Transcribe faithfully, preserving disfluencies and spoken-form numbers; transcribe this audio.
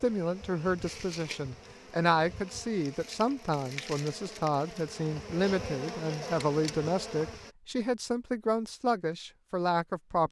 stimulant to her disposition, and I could see that sometimes when Missus Todd had seemed limited and heavily domestic, she had simply grown sluggish for lack of proper